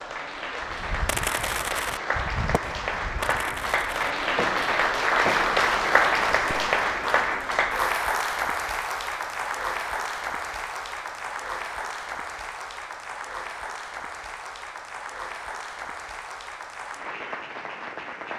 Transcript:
(no speech)